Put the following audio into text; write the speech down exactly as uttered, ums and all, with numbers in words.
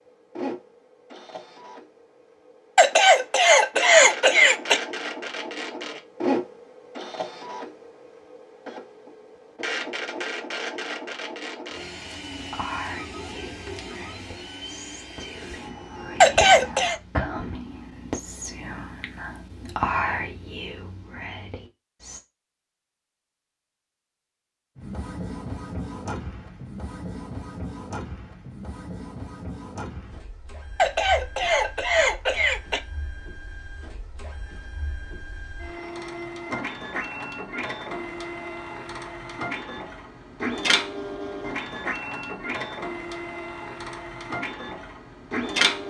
(no speech)